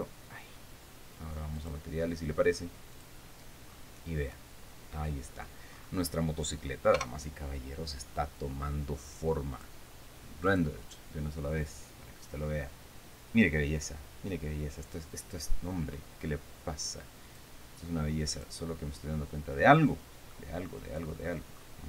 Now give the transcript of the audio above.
Ahora vamos a materiales, si le parece. Y vea, ahí está. Nuestra motocicleta, damas y caballeros, está tomando forma. Rendered de una sola vez, para que usted lo vea. Mire qué belleza, mire qué belleza. Esto es, hombre, ¿qué le pasa? Esto es una belleza, solo que me estoy dando cuenta de algo.